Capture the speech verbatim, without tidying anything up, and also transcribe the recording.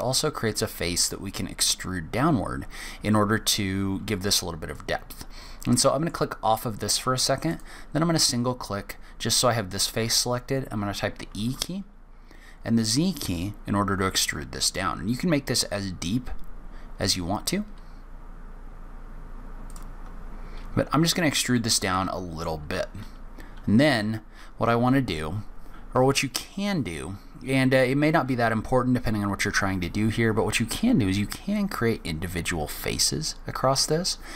also creates a face that we can extrude downward in order to give this a little bit of depth. And so I'm going to click off of this for a second, then I'm going to single click just so I have this face selected. I'm going to type the E key and the Z key in order to extrude this down. And you can make this as deep as you want to, but I'm just going to extrude this down a little bit. And then what I want to do, or what you can do, and uh, it may not be that important depending on what you're trying to do here, but what you can do is you can create individual faces across this.